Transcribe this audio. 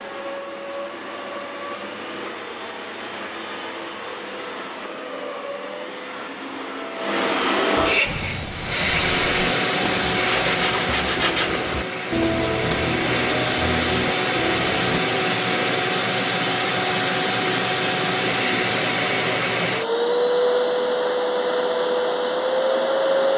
(no speech)